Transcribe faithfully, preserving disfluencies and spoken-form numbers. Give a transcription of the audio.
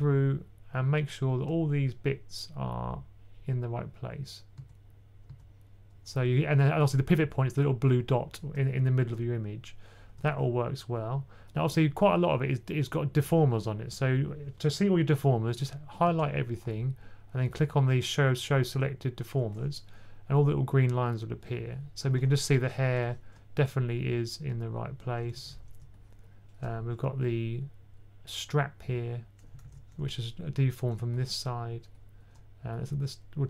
through and make sure that all these bits are in the right place. So you, and then obviously the pivot point is the little blue dot in, in the middle of your image. That all works well. Now obviously quite a lot of it is it's got deformers on it. So to see all your deformers, just highlight everything and then click on these show show selected deformers, and all the little green lines will appear. So we can just see the hair definitely is in the right place. Um, we've got the strap here, which is deformed from this side. Uh, so this would